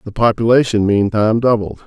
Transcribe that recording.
The population meantime doubled.